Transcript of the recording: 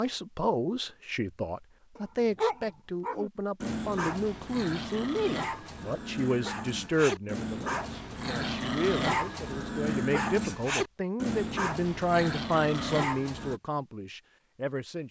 "I suppose," she thought, "that they expect to open up a fund of new clues through me." But she was disturbed nevertheless, as she realized that it was going to make difficult a thing that she had been trying to find some means to accomplish ever since